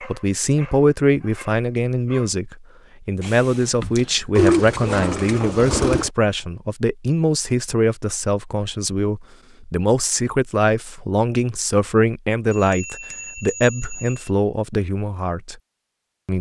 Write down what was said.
What we see in poetry, we find again in music, in the melodies of which we have recognized the universal expression of the inmost history of the self-conscious will, the most secret life, longing, suffering and delight, the ebb and flow of the human heart.